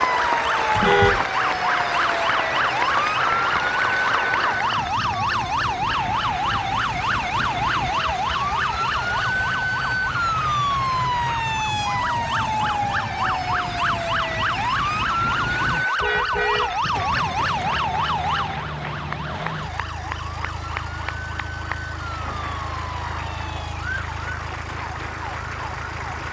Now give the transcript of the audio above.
(no speech)